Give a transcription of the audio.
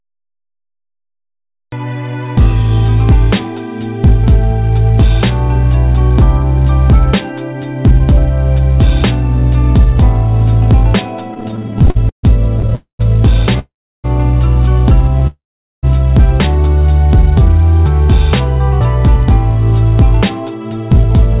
(no speech)